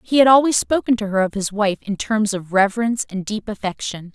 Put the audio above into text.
He had always spoken to her of his wife in terms of reverence and deep affection.